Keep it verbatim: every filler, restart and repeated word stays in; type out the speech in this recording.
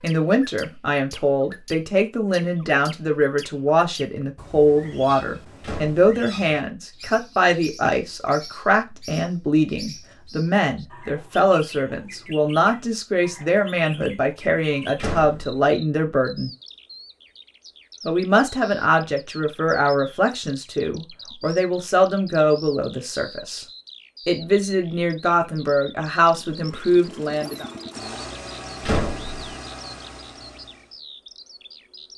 In the winter, I am told, they take the linen down to the river to wash it in the cold water. And though their hands, cut by the ice, are cracked and bleeding, the men, their fellow servants, will not disgrace their manhood by carrying a tub to lighten their burden. But we must have an object to refer our reflections to, or they will seldom go below the surface. It visited near Gothenburg a house with improved landed